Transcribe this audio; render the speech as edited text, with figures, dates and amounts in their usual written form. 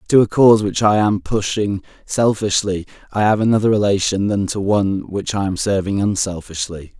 to a cause which I am pushing selfishly, I have another relation than to one which I am serving unselfishly.